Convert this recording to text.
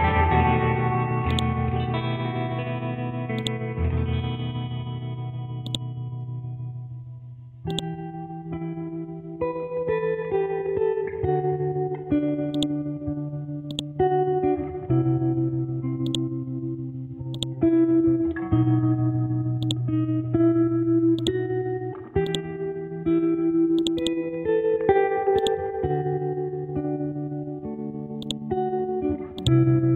(no speech)